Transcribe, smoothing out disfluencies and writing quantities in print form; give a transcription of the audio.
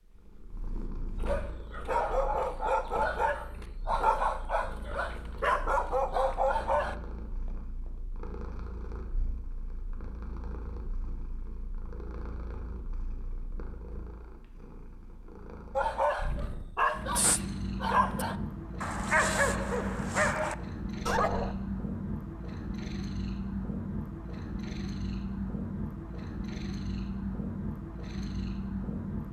(no speech)